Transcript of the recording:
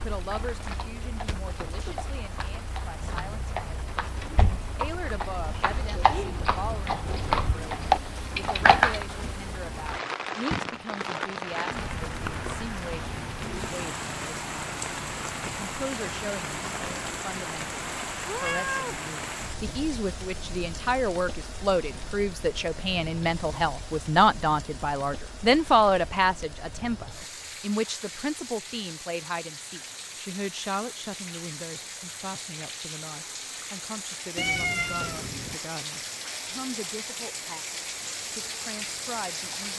Could a lover's confusion be more deliciously enhanced by silence and hesitation? Aelard above evidently seemed to follow him with the regulation hinder about. Meeks becomes enthusiastic for the insinuation and persuasion of this conversation. The composer showing him a fundamental caressing mood. The ease with which the entire work is floated proves that Chopin in mental health was not daunted by larger. Then followed a passage, a tempo, in which the principal theme played hide and seek. She heard Charlotte shutting the windows and fastening up for the night, unconscious that anyone had gone out into the garden. It becomes a difficult task to transcribe the